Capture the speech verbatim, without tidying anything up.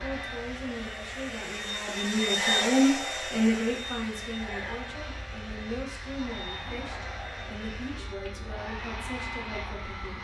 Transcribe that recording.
All toys in the nursery that we have in New York Garden, in the grapevine swinging orchard, in the mill stream where we fished, and the beech woods where we had such delightful picnics.